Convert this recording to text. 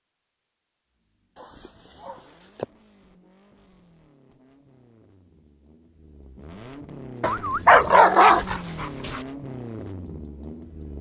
(no speech)